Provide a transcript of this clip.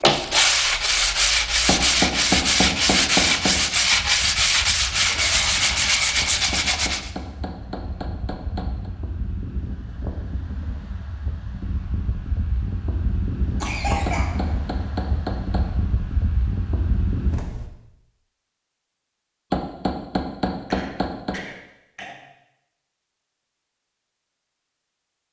(no speech)